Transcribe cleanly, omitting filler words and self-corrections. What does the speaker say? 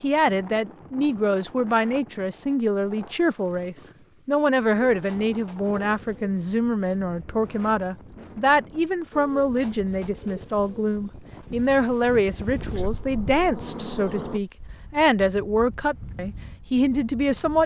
He added that Negroes were by nature a singularly cheerful race. No one ever heard of a native-born African Zimmerman or Torquemada. That even from religion they dismissed all gloom. In their hilarious rituals they danced, so to speak, and, as it were, cut. He hinted to be a somewhat